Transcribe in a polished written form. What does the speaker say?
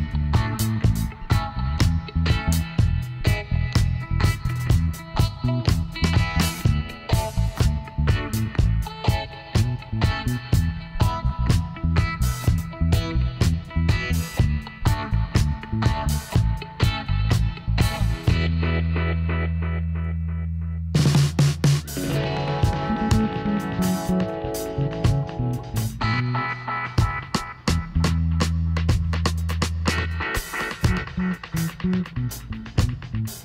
(no speech)